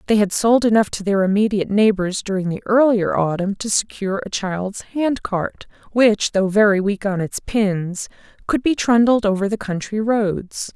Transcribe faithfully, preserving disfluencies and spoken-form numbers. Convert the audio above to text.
They had sold enough to their immediate neighbors during the earlier autumn to secure a child's handcart, which, though very weak on its pins, could be trundled over the country roads.